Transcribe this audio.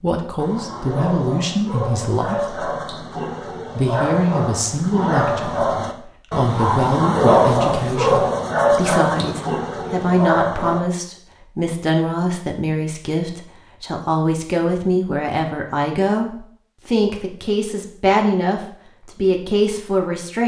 What caused the revolution in his life? The hearing of a single lecture on the value of education. Besides, have I not promised Miss Dunross that Mary's gift shall always go with me wherever I go? Think the case is bad enough to be a case for restraint.